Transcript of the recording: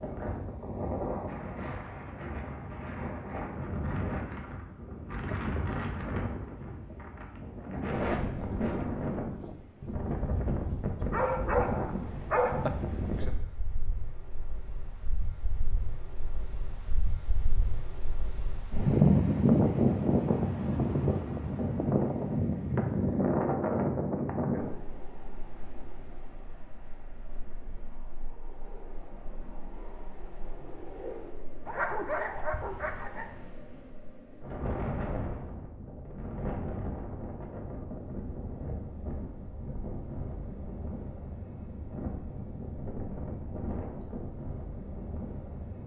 (no speech)